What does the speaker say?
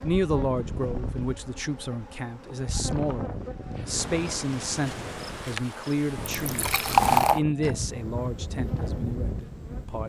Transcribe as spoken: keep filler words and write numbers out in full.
Near the large grove in which the troops are encamped is a smaller one. A space in the center has been cleared of trees, and in this a large tent has been erected.